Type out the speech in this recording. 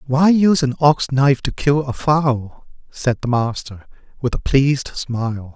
"Why use an ox knife to kill a fowl?" said the master, with a pleased smile.